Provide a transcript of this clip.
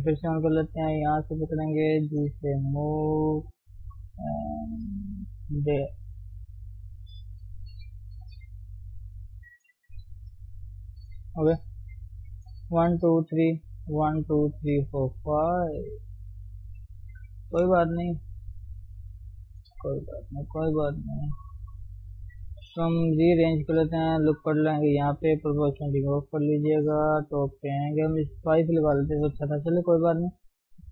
फिर से ऑन कर लेते हैं। यहाँ से पकड़ेंगे जी से मूव दे, ओके 1 2 3 1 2 3 4 5। कोई बात नहीं, तो हम रीअरेंज कर लेते हैं। लुक कर लेंगे यहाँ पे, प्रोपोर्शन रिमूव कर लीजिएगा। टॉप पे आएंगे हम 5 लगा लेते हैं तो अच्छा था। चलिए कोई बात नहीं,